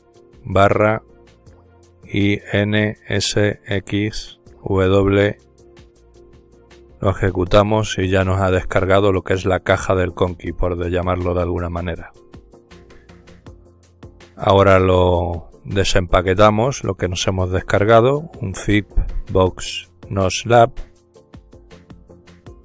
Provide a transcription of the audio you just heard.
-insxw. Lo ejecutamos y ya nos ha descargado lo que es la caja del Conky, por llamarlo de alguna manera. Ahora lo desempaquetamos, lo que nos hemos descargado, un zip box no slab.